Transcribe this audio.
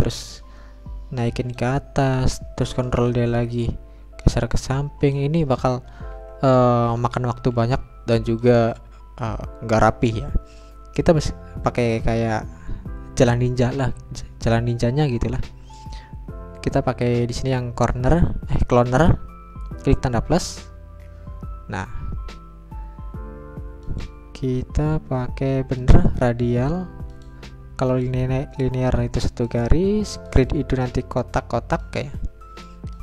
terus naikin ke atas, terus kontrol dia lagi, geser ke samping. Ini bakal makan waktu banyak dan juga nggak rapi ya. Kita mesti pakai kayak jalan ninjanya gitulah. Kita pakai di sini yang cloner, klik tanda plus. Nah, kita pakai bener radial. Kalau linear itu 1 garis, grid itu nanti kotak-kotak kayak.